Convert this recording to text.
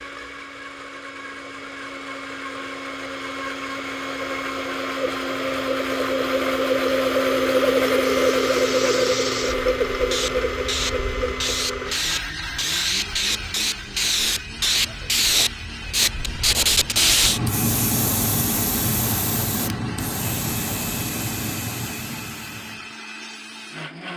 (no speech)